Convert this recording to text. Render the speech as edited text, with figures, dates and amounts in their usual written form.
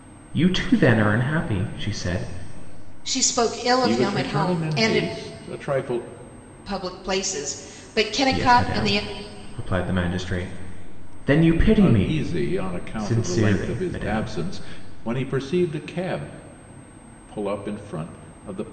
"You too, then, are unhappy," she said. She spoke ill of him at home and in public places, but Kennicott and the... replied the magistrate. "Then you pity me?" Uneasy on account of the length of his absence, when he perceived a cab pull up in front of the